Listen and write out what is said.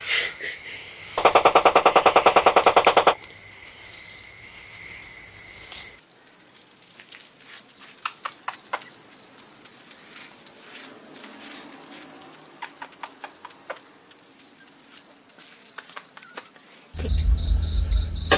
(no speech)